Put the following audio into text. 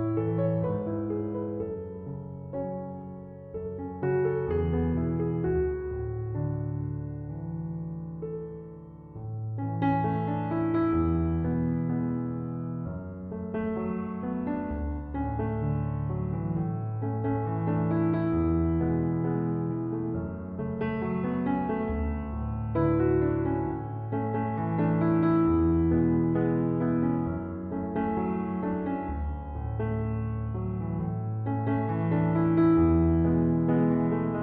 (no speech)